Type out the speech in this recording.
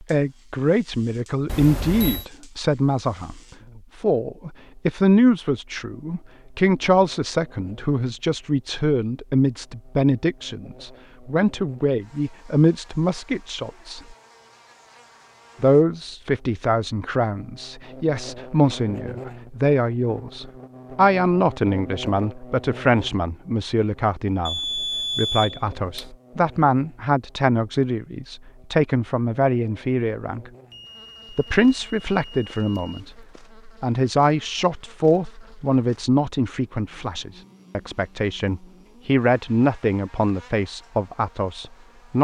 "A great miracle indeed," said Mazarin, "for, if the news was true, King Charles II, who has just returned amidst benedictions, went away amidst musket shots." "Those 50,000 crowns, yes, Monseigneur, they are yours." "I am not an Englishman, but a Frenchman, Monsieur le Cardinal," replied Athos. That man had 10 auxiliaries, taken from a very inferior rank. The prince reflected for a moment, and his eye shot forth one of its not infrequent flashes. Expectation. He read nothing upon the face of Athos,